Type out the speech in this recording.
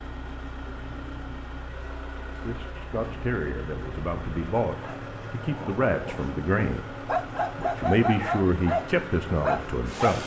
This Scotch Terrier that was about to be bought to keep the rats from the grain. But you may be sure he kept this knowledge to himself.